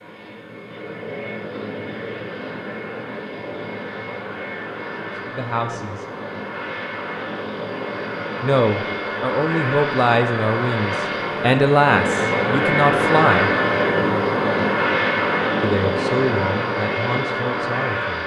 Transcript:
The houses. No, our only hope lies in our wings. And alas, you cannot fly. They are so long that Hans felt sorry for them.